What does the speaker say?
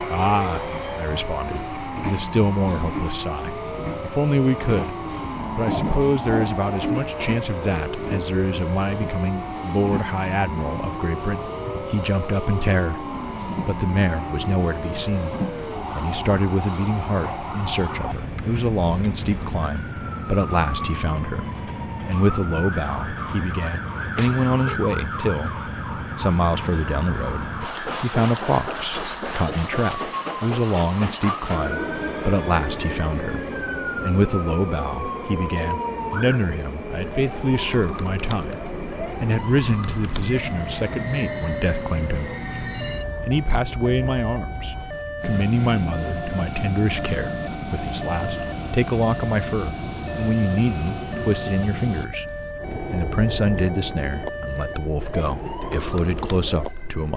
Ah, I responded, with a still more hopeless sigh. If only we could. But I suppose there is about as much chance of that as there is of my becoming Lord High Admiral of Great Britain. He jumped up in terror, but the mare was nowhere to be seen, and he started with a beating heart in search of her. It was a long and steep climb, but at last he found her, and with a low bow he began, and he went on his way till, some miles further down the road, he found a fox caught in a trap. It was a long and steep climb, but at last he found her, and with a low bow he began, and under him I had faithfully served my time, and had risen to the position of second mate when death claimed him, and he passed away in my arms, commending my mother to my tenderest care, with his last, "Take a lock of my fur, and when you need me, twist it in your fingers." And the prince undid the snare, and let the wolf go. It floated close up to him